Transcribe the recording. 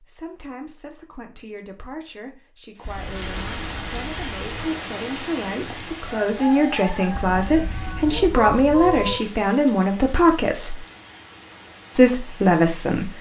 "Sometime subsequent to your departure," she quietly remarked, "one of the maids was setting to rights the clothes in your dressing closet, and she brought me a letter she found in one of the pockets." "Mrs. Levison.